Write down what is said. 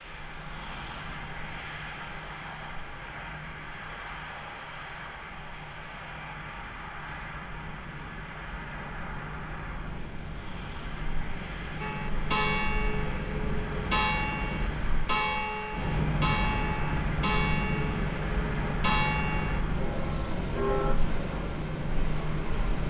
(no speech)